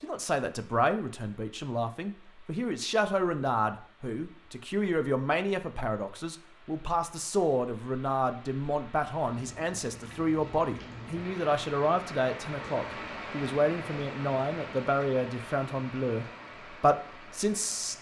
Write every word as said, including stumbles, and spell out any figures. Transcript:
Do not say that to Bray, returned Beauchamp, laughing, for here is Chateau Renard, who, to cure you of your mania for paradoxes, will pass the sword of Renard de Montbaton, his ancestor, through your body. He knew that I should arrive today at ten o'clock. He was waiting for me at nine at the Barrière de Fontainebleau. But since